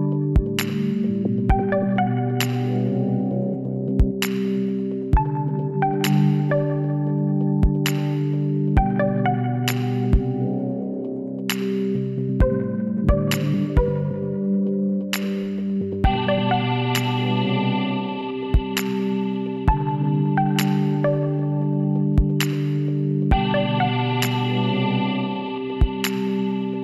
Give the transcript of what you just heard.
(no speech)